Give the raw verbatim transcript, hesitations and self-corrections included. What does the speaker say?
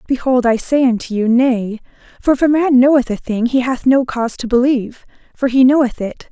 Behold, I say unto you, Nay. For if a man knoweth a thing, he hath no cause to believe, for he knoweth it.